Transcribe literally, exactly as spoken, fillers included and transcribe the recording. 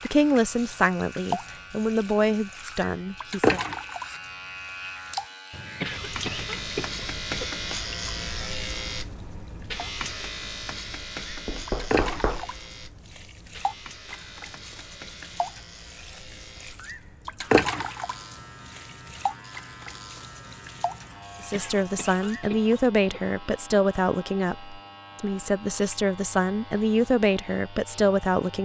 The king listened silently, and when the boy had done, he said, "Sister of the sun," and the youth obeyed her, but still without looking up. He said, "The sister of the sun," and the youth obeyed her, but still without looking